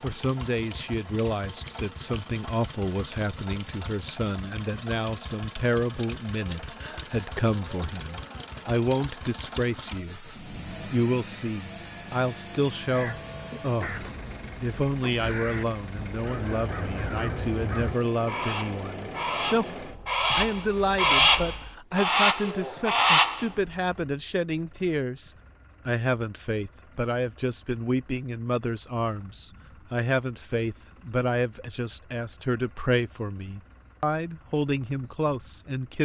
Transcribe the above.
For some days she had realized that something awful was happening to her son, and that now some terrible minute had come for him. "I won't disgrace you. You will see. I'll still show... Oh, if only I were alone and no one loved me, and I too had never loved anyone. No, I am delighted, but I've got into such a stupid habit of shedding tears." "I haven't, Faith, but I have just been weeping in Mother's arms. I haven't, Faith, but I have just asked her to pray for me." Cried, holding him close and kissing